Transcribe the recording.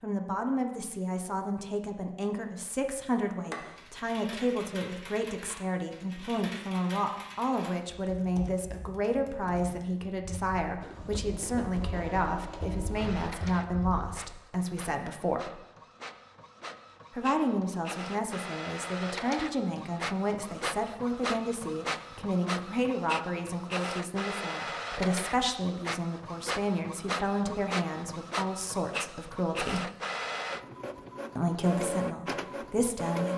From the bottom of the sea, I saw them take up an anchor of 600 weight, tying a cable to it with great dexterity and pulling it from a rock, all of which would have made this a greater prize than he could desire, which he had certainly carried off if his mainmast had not been lost, as we said before. Providing themselves with necessaries, they returned to Jamaica, from whence they set forth again to sea, committing greater robberies and cruelties than before, but especially abusing the poor Spaniards who fell into their hands with all sorts of cruelty. Only killed the sentinel. This done,